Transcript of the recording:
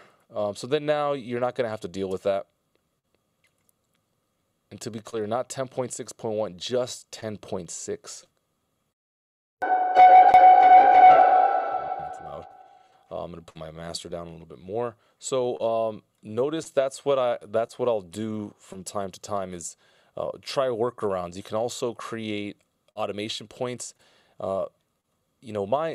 So then now you're not going to have to deal with that. And to be clear, not 10.6.1, just 10.6. That's loud. I'm going to put my master down a little bit more. So notice that's what I'll do from time to time is try workarounds. You can also create automation points. You know, my